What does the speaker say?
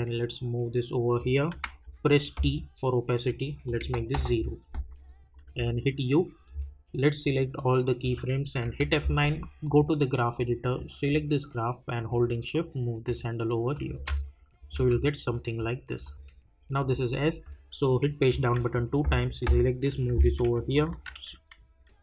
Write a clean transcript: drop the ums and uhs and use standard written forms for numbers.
and let's move this over here. Press T for opacity. Let's make this 0 and hit U. Let's select all the keyframes and hit F9. Go to the graph editor, select this graph and holding shift move this handle over here. So you'll get something like this. Now this is S. So hit page down button 2 times, select this, move this over here.